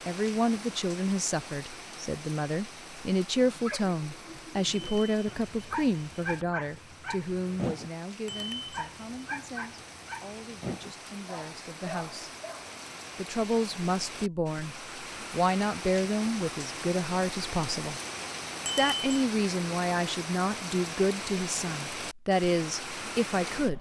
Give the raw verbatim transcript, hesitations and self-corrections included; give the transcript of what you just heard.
"Every one of the children has suffered," said the mother, in a cheerful tone, as she poured out a cup of cream for her daughter, to whom was now given, by common consent, all the richest and rarest of the house. "The troubles must be borne. Why not bear them with as good a heart as possible? Is that any reason why I should not do good to his son? That is, if I could,